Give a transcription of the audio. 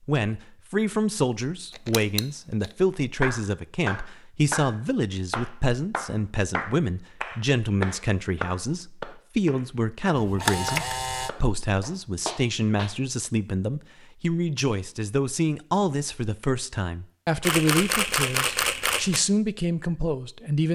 when, free from soldiers, wagons, and the filthy traces of a camp, he saw villages with peasants and peasant women, gentlemen's country houses, fields where cattle were grazing, post houses with station masters asleep in them, he rejoiced as though seeing all this for the first time. After the relief of tears, she soon became composed and even